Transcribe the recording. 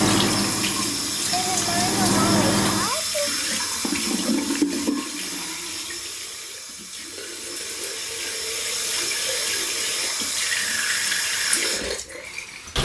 (no speech)